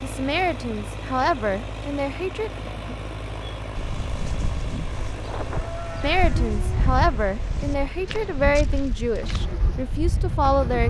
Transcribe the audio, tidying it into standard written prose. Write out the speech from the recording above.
The Samaritans, however, in their hatred of everything Jewish, refused to follow their